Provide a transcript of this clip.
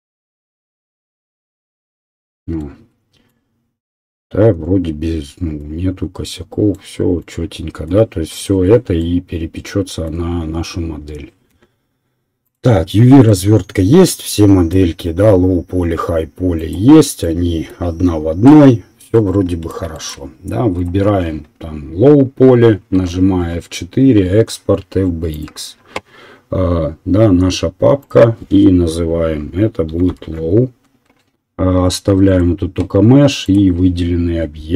Ну, да, вроде без, нету косяков, все четенько, да, то есть все это и перепечется на нашу модель. Так, UV развертка есть, все модельки, да, low poly, high poly есть, они одна в одной, все вроде бы хорошо, да, выбираем там low poly, нажимая F4, экспорт FBX, да, наша папка, и называем, это будет low, оставляем тут только mesh и выделенный объект.